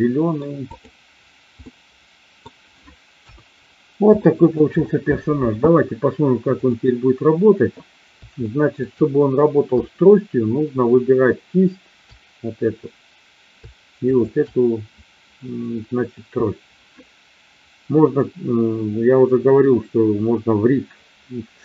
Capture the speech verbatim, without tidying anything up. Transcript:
Зеленый. Вот такой получился персонаж. Давайте посмотрим, как он теперь будет работать. Значит, чтобы он работал с тростью, нужно выбирать кисть, вот эту, и вот эту, значит, трость. Можно, я уже говорил, что можно в риф